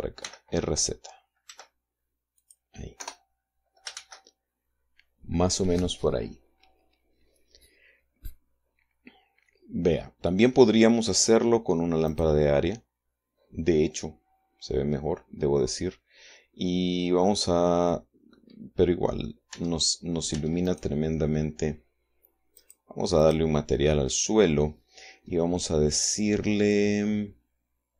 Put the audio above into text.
por acá, RZ. Ahí. Más o menos por ahí. Vea, también podríamos hacerlo con una lámpara de área. De hecho, se ve mejor, debo decir. Y vamos a... Pero igual, nos ilumina tremendamente. Vamos a darle un material al suelo. Y vamos a decirle...